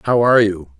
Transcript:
How are you?